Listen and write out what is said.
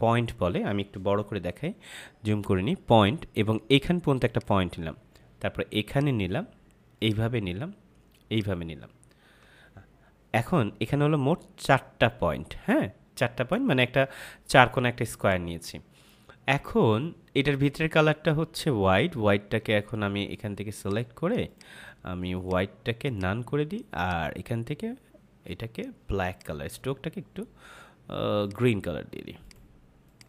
Point বলে। আমি একটু বড় করে দেখাই, জুম করে নিই, পয়েন্ট, এবং এখান পর্যন্ত একটা পয়েন্ট নিলাম, তারপর এখানে নিলাম, এইভাবে নিলাম, এইভাবে নিলাম। এখন এখানে হলো মোট 4টা পয়েন্ট। হ্যাঁ, 4টা পয়েন্ট মানে একটা 4 কোণা একটা স্কোয়ার নিয়েছি। এখন এটার ভিতরের কালারটা হচ্ছে হোয়াইট। হোয়াইটটাকে এখন আমি এখান থেকে সিলেক্ট করে আমি হোয়াইটটাকে নান করে দিই, আর এখান থেকে এটাকে ব্ল্যাক কালার, স্ট্রোকটাকে একটু গ্রিন কালার দিয়ে দিই।